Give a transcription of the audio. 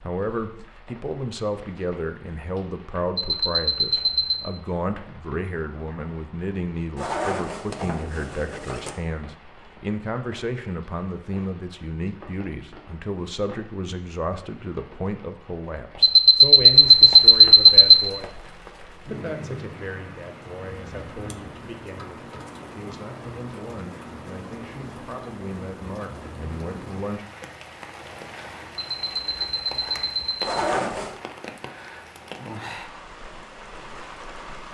However, he pulled himself together and held the proud proprietress, a gaunt, gray-haired woman with knitting needles ever clicking in her dexterous hands, in conversation upon the theme of its unique beauties, until the subject was exhausted to the point of collapse. So ends the story of a bad boy. But not such a very bad boy, as I told you to begin with. He was not coming to lunch, and I think she probably met Mark and went to lunch.